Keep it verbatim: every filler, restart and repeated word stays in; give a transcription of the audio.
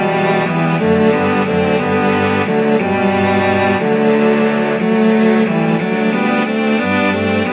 (no speech)